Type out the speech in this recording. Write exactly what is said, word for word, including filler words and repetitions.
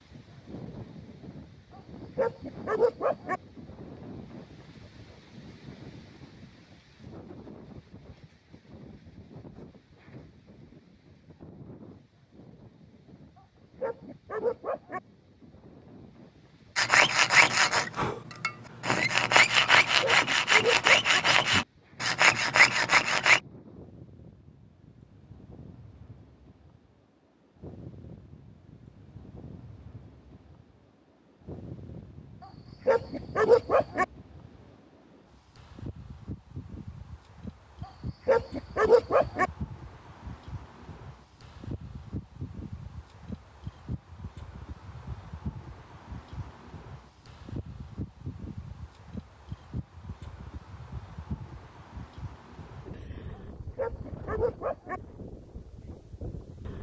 (no speech)